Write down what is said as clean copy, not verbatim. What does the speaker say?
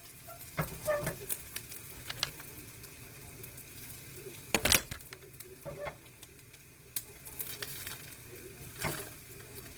(no speech)